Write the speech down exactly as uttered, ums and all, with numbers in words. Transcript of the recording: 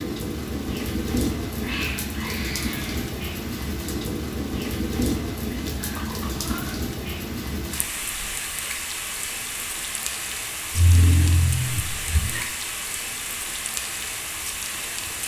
(no speech)